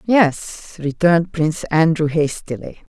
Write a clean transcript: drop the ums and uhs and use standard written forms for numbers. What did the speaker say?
Yes, returned Prince Andrew hastily.